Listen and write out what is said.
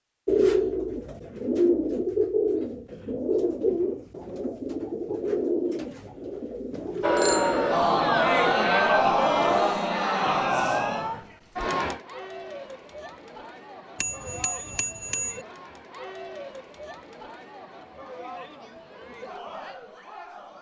(no speech)